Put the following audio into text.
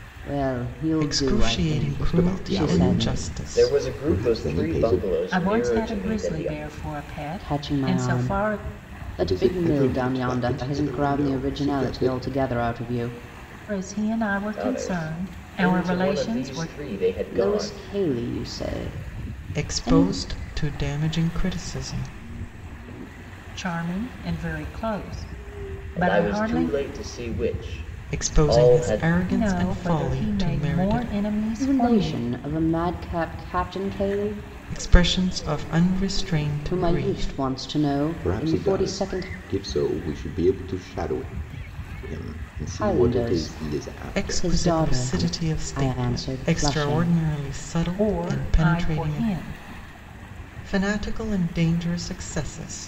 Well, he'll excruciating cruelty and injustice. There was a group of 3 bungalows. I once had a grizzly bear for a pet. Catching my arm. That big mill down yonder hasn't grabbed the originality altogether out of you. As he and I were concerned, our relations were... Lois Haley, you say? Exposed to damaging criticism. Charming and very close. But I was too late to see which. Exposing his arrogance and folly to Meredith. Relation of a madcap Captain Cayley? Expressions of unrestrained grief. Whom I used once to know. Perhaps in 42nd. If so, we should be able to shadow him and see what it is he is after. Exquisite lucidity of statement, extraordinarily subtle and penetrating. Fanatical and dangerous excesses.